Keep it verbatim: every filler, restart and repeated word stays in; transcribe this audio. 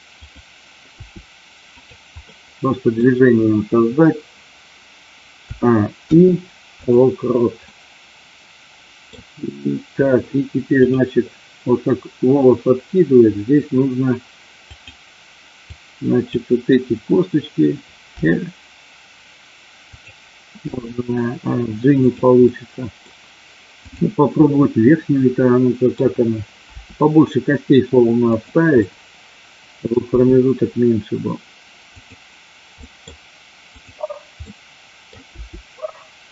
Просто движением создать. А, и локрот. Так, и теперь, значит, вот как волос откидывает, здесь нужно, значит, вот эти косточки. Можно, а, G не получится. Ну, попробовать верхними-то, ну, как оно. Побольше костей, словно, оставить, чтобы промежуток меньше был.